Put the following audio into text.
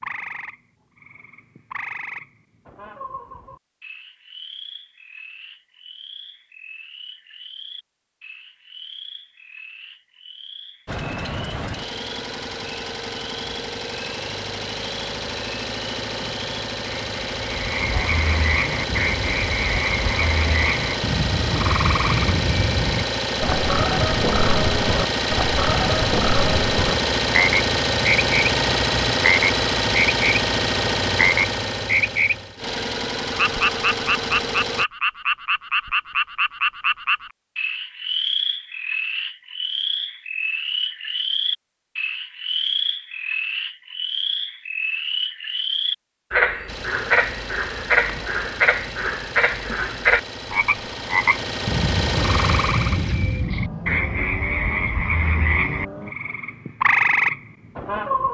(no speech)